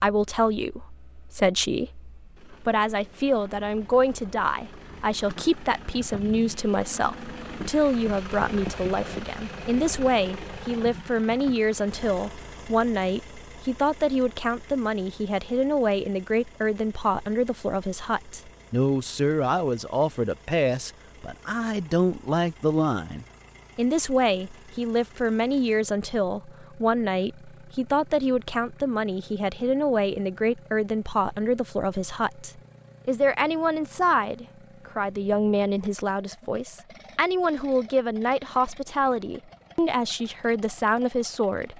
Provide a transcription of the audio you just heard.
"I will tell you," said she, "but as I feel that I am going to die, I shall keep that piece of news to myself till you have brought me to life again." In this way he lived for many years until, one night, he thought that he would count the money he had hidden away in the great earthen pot under the floor of his hut. "No, sir, I was offered a pass, but I don't like the line." In this way he lived for many years until, one night, he thought that he would count the money he had hidden away in the great earthen pot under the floor of his hut. "Is there anyone inside?" cried the young man in his loudest voice. "Anyone who will give a night hospitality?" And as she heard the sound of his sword,